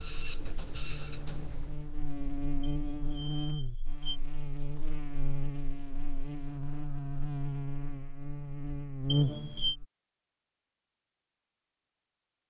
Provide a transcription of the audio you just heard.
(no speech)